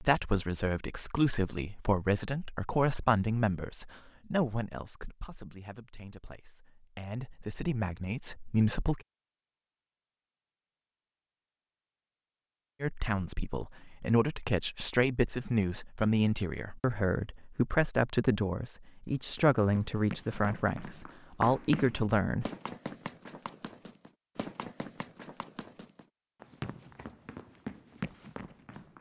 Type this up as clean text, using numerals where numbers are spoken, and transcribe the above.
That was reserved exclusively for resident or corresponding members. No one else could possibly have obtained a place, and the city magnates, municipal townspeople, in order to catch stray bits of news from the interior, were heard, who pressed up to the doors, each struggling to reach the front ranks, all eager to learn